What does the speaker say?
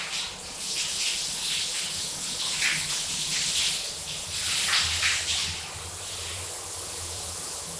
(no speech)